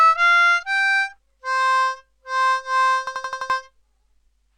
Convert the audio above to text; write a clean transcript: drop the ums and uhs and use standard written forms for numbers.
(no speech)